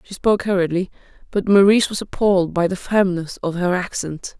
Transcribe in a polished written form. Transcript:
She spoke hurriedly, but Maurice was appalled by the firmness of her accent.